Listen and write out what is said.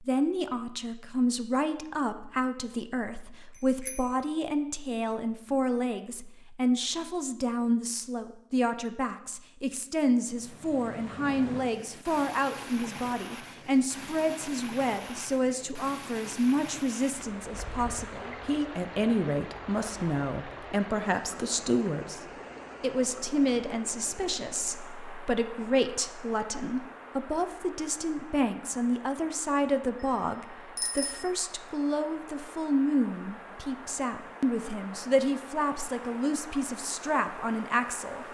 Then the otter comes right up out of the earth with body and tail and 4 legs and shuffles down the slope. The otter backs, extends his fore and hind legs far out from his body, and spreads his web so as to offer as much resistance as possible. He, at any rate, must know, and perhaps the stewards. It was timid and suspicious, but a great glutton. Above the distant banks on the other side of the bog, the first glow of the full moon peeps out with him so that he flaps like a loose piece of strap on an axle.